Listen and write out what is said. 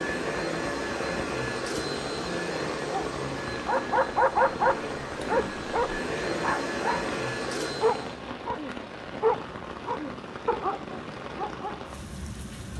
(no speech)